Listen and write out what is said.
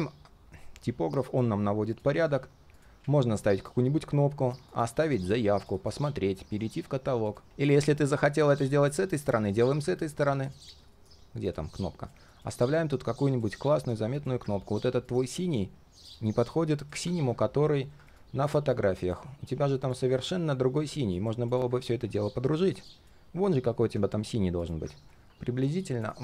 Типограф, он нам наводит порядок. Можно ставить какую-нибудь кнопку, оставить заявку, посмотреть, перейти в каталог. Или если ты захотел это сделать с этой стороны, делаем с этой стороны. Где там кнопка? Оставляем тут какую-нибудь классную заметную кнопку. Вот этот твой синий не подходит к синему, который на фотографиях. У тебя же там совершенно другой синий. Можно было бы все это дело подружить. Вон же какой у тебя там синий должен быть. Приблизительно